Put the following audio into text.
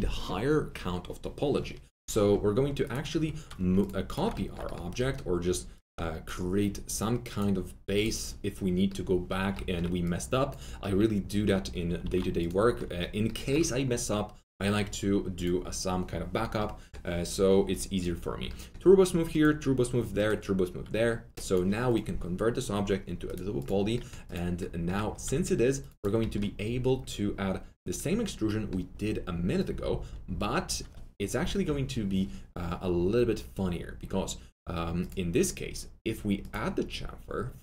the higher count of topology. So we're going to actually copy our object, or just create some kind of base if we need to go back and we messed up. I really do that in day-to-day work. In case I mess up, I like to do some kind of backup, so it's easier for me. Turbo smooth here, turbo smooth there, turbo smooth there. So now we can convert this object into editable poly, and now since it is, we're going to be able to add the same extrusion we did a minute ago, but it's actually going to be a little bit funnier, because in this case, if we add the chamfer